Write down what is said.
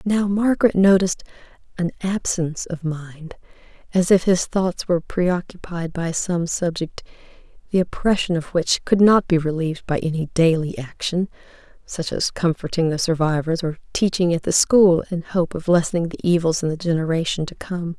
Now Margaret noticed an absence of mind, as if his thoughts were preoccupied by some subject, the oppression of which could not be relieved by any daily action, such as comforting the survivors or teaching at the school in hope of lessening the evils in the generation to come.